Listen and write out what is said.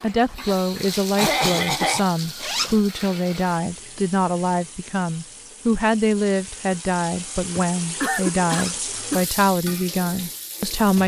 A death blow is a life blow to some, who till they died did not alive become, who had they lived had died, but when they died, vitality begun. Just how my